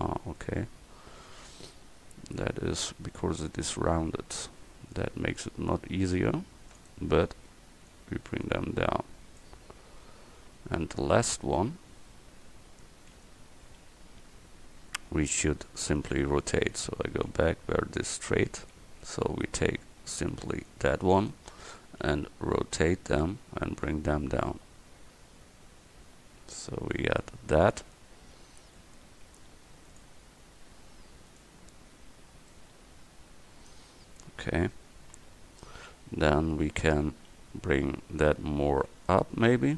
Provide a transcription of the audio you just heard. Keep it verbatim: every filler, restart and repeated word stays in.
Ah, okay. That is because it is rounded. That makes it not easier, but we bring them down. And the last one, we should simply rotate. So I go back where it is straight. So we take simply that one and rotate them and bring them down. So we got that. Okay. Then we can bring that more up maybe.